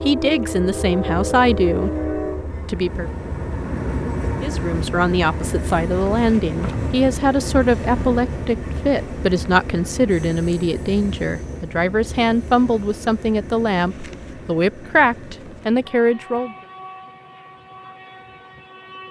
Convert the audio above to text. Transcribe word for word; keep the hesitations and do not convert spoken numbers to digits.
He digs in the same house I do. To be perfect. His rooms are on the opposite side of the landing. He has had a sort of epileptic fit, but is not considered in immediate danger. The driver's hand fumbled with something at the lamp, the whip cracked, and the carriage rolled.